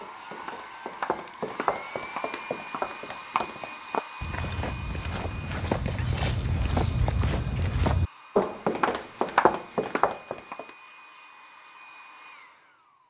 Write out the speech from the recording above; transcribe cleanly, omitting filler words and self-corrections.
(no speech)